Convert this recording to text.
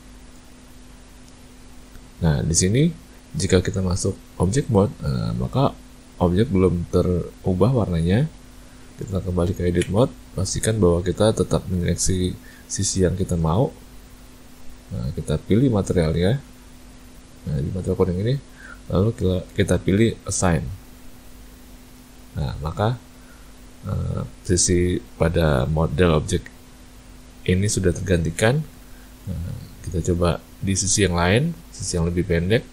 Nah, di sini jika kita masuk object mode, maka objek belum terubah warnanya. Kita kembali ke edit mode, pastikan bahwa kita tetap menyeleksi sisi yang kita mau. Nah, kita pilih materialnya. Nah, di material kuning ini, lalu kita pilih assign. Nah, maka sisi pada model objek ini sudah tergantikan. Nah, kita coba di sisi yang lain, sisi yang lebih pendek.